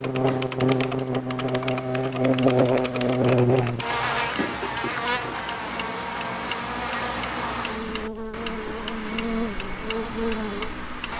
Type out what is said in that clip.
(no speech)